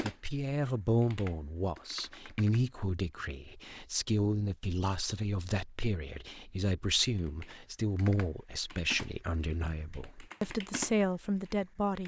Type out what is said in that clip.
that Pierre Bourbon was, in an equal degree, skilled in the philosophy of that period is, I presume, still more especially undeniable. Lifted the sail from the dead body.